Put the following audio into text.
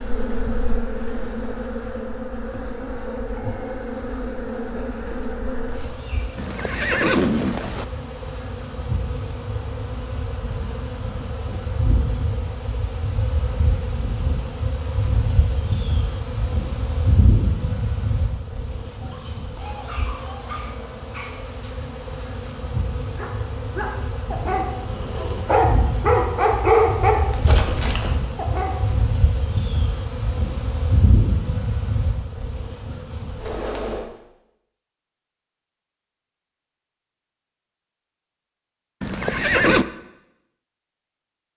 (no speech)